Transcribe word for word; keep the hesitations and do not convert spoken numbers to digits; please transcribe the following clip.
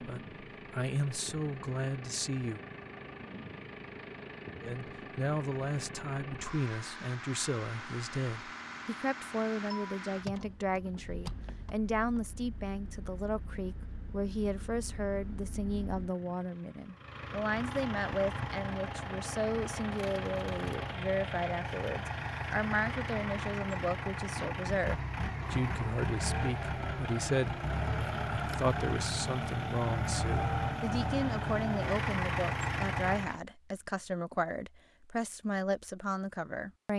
but I am so glad to see you. And now the last tie between us, Aunt Drusilla, is dead. He crept forward under the gigantic dragon tree, and down the steep bank to the little creek where he had first heard the singing of the water midden. The lines they met with, and which were so singularly verified afterwards, are marked with their initials in the book, which is still preserved. Jude could hardly speak, but he said, "I thought there was something wrong, Sue." The deacon accordingly opened the book after I had, as custom required, pressed my lips upon the cover,